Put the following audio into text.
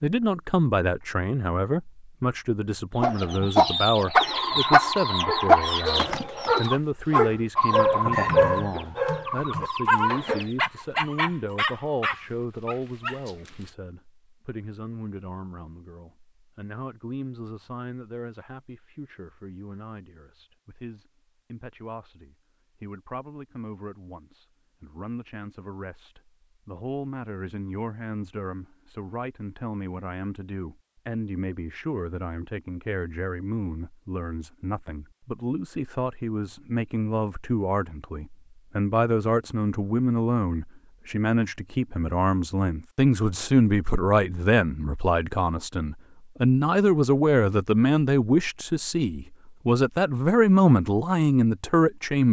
They did not come by that train, however, much to the disappointment of those at the Bower. It was 7 before they arrived, and then the 3 ladies came out to meet them on the lawn. "That is the signal Lucy used to set in the window at the Hall to show that all was well," he said, putting his unwounded arm round the girl. "And now it gleams as a sign that there is a happy future for you and I, dearest." With his impetuosity, he would probably come over at once, and run the chance of arrest. "The whole matter is in your hands, Durham, so write and tell me what I am to do. And you may be sure that I am taking care Jerry Moon learns nothing." But Lucy thought he was making love too ardently, and by those arts known to women alone, she managed to keep him at arm's length. "Things would soon be put right then," replied Conniston, and neither was aware that the man they wished to see was at that very moment lying in the turret chamber